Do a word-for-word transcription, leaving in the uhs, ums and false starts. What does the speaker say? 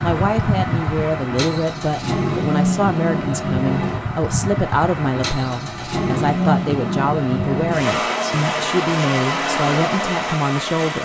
My wife had me wear the little red button, but when I saw Americans coming, I would slip it out of my lapel, as I thought they would jolly me for wearing it. Much should be made, so I went and tapped him on the shoulder.